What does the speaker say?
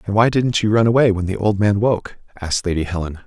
"And why didn't you run away when the old man woke?" asked Lady Helen.